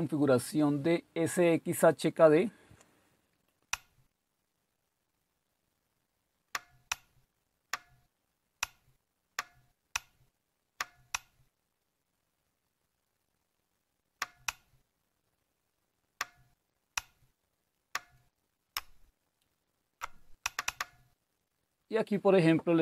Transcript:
configuración de SXHKD. Y aquí, por ejemplo,